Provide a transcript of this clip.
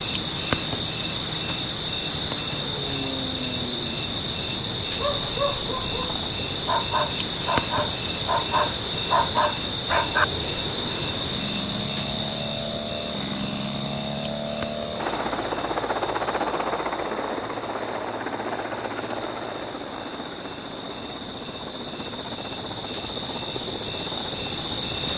(no speech)